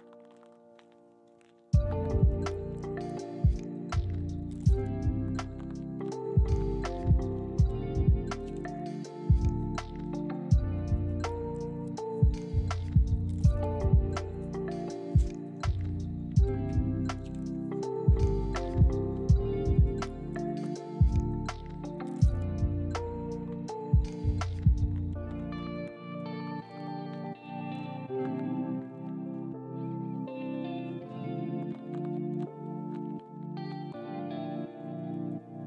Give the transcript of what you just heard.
(no speech)